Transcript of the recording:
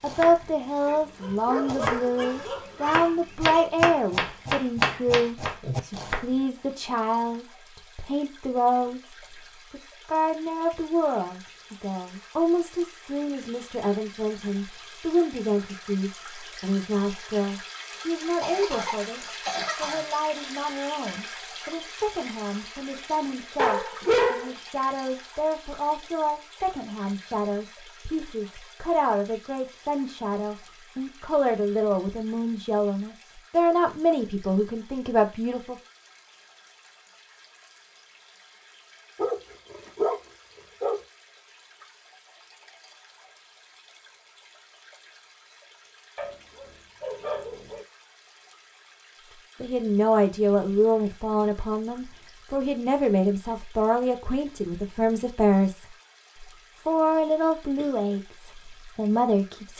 Above the hills, along the blue, down the bright air we're flitting through, to please the child, to paint the rose, the gardener of the world we go. Almost as soon as Mr. Evans went in, the wind began to cease, and is now still. She is not able for this, for her light is not her own, but is second-hand from the sun himself, and her shadows therefore also are second-hand shadows, pieces cut out of the great sun shadow, and colored a little with the moon's yellowness. There are not many people who can think about beautiful But he had no idea what rule had fallen upon them, for he had never made himself thoroughly acquainted with the firm's affairs. 4 little blue eggs. The mother keeps